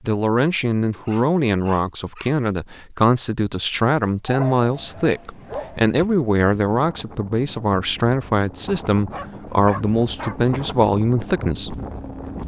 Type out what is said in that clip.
The Laurentian and Huronian rocks of Canada constitute a stratum 10 miles thick, and everywhere the rocks at the base of our stratified system are of the most stupendous volume and thickness.